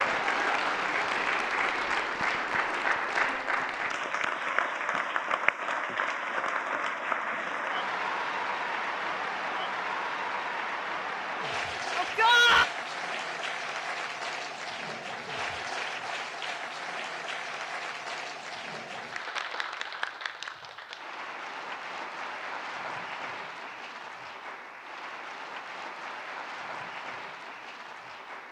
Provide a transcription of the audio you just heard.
(no speech)